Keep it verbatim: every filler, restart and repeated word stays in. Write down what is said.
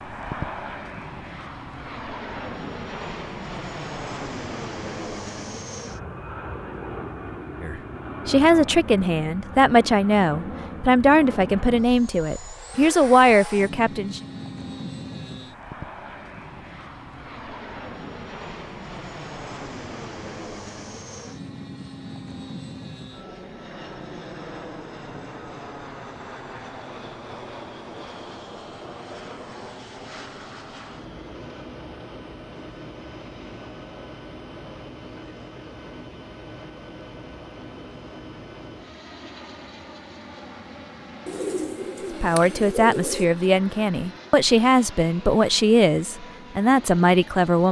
She has a trick in hand, that much I know, but I'm darned if I can put a name to it. Here's a wire for your captain. Sh power to its atmosphere of the uncanny. What she has been, but what she is, and that's a mighty clever woman.